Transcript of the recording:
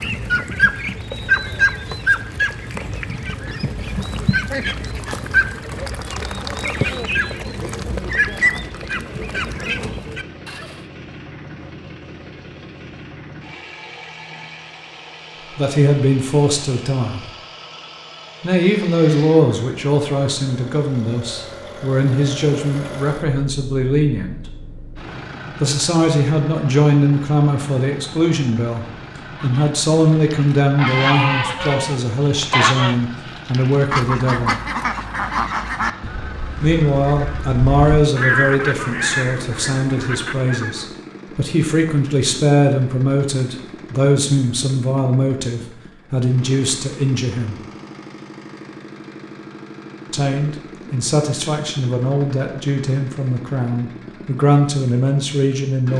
That he had been forced to retire. Nay, even those laws which authorised him to govern thus were in his judgment reprehensibly lenient. The Society had not joined in the clamour for the Exclusion Bill, and had solemnly condemned the Limehouse plot as a hellish design and a work of the devil. Meanwhile, admirers of a very different sort have sounded his praises, but he frequently spared and promoted those whom some vile motive had induced to injure him. Obtained, in satisfaction of an old debt due to him from the Crown, a grant to an immense region in